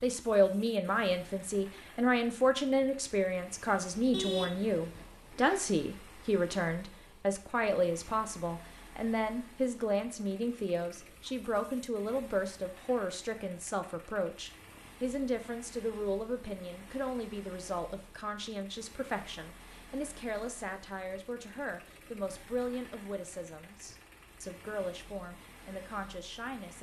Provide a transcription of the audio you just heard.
They spoiled me in my infancy, and my unfortunate experience causes me to warn you." "Does he?" he returned, as quietly as possible, and then, his glance meeting Theo's, she broke into a little burst of horror-stricken self-reproach. His indifference to the rule of opinion could only be the result of conscientious perfection, and his careless satires were to her the most brilliant of witticisms of girlish form, and the conscious shyness